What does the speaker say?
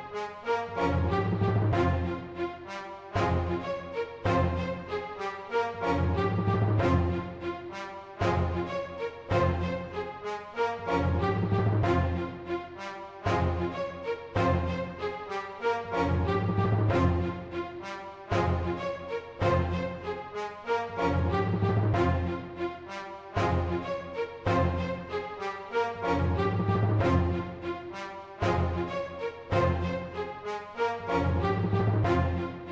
(no speech)